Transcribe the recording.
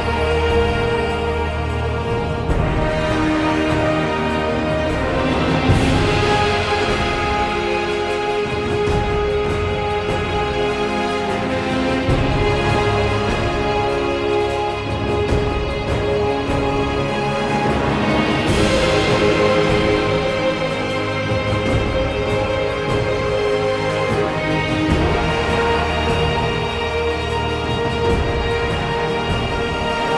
(no speech)